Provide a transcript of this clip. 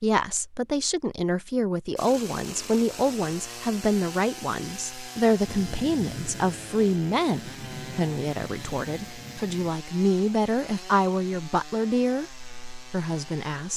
Yes, but they shouldn't interfere with the old ones when the old ones have been the right ones. They're the companions of free men, Henrietta retorted. Could you like me better if I were your butler, dear? Her husband asked.